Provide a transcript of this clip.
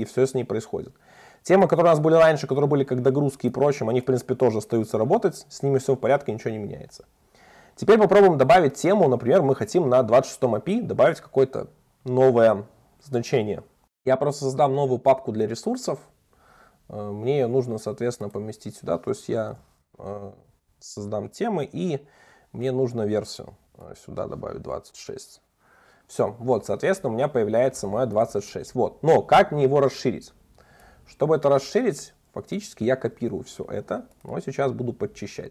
и все с ней происходит. Темы, которые у нас были раньше, которые были как догрузки и прочим, они в принципе тоже остаются работать, с ними все в порядке, ничего не меняется. Теперь попробуем добавить тему, например, мы хотим на 26-м API добавить какое-то новое значение. Я просто создам новую папку для ресурсов, мне ее нужно, соответственно, поместить сюда, то есть я создам темы и мне нужно версию сюда добавить 26. Все, вот, соответственно, у меня появляется моя 26. Вот, но как мне его расширить? Чтобы это расширить, фактически я копирую все это, но сейчас буду подчищать.